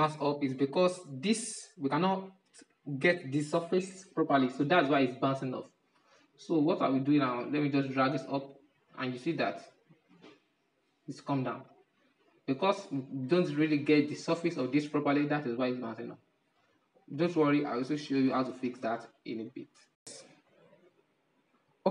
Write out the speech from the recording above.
up is because this, we cannot get the surface properly, so that's why it's bouncing off. So what I will do now, let me just drag this up, and you see that it's come down because we don't really get the surface of this properly. That is why it's bouncing off. Don't worry, I will also show you how to fix that in a bit.